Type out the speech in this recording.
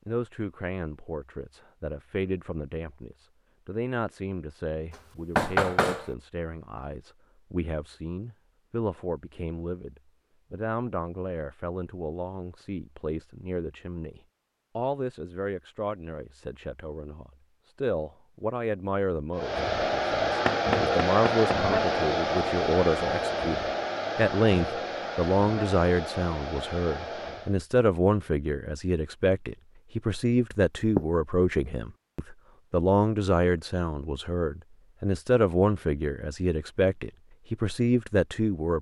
And those two crayon portraits that have faded from the dampness, do they not seem to say, with your pale lips and staring eyes, "We have seen"? Villefort became livid. Madame Danglars fell into a long seat placed near the chimney. "All this is very extraordinary," said Château Renaud. "Still, what I admire the most is the marvelous promptitude with which your orders are executed." At length, the long-desired sound was heard, and instead of one figure, as he had expected, he perceived that two were approaching him. The long-desired sound was heard, and instead of one figure, as he had expected, he perceived that two were